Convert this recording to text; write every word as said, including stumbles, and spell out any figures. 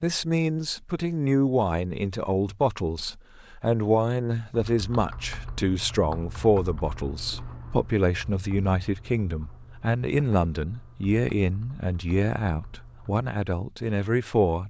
This means putting new wine into old bottles, and wine that is much too strong for the bottles. Population of the United Kingdom, and in London, year in and year out, one adult in every four